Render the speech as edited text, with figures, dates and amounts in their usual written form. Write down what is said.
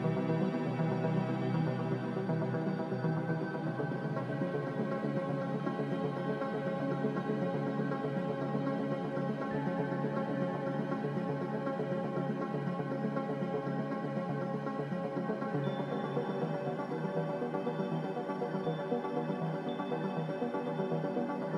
(no speech)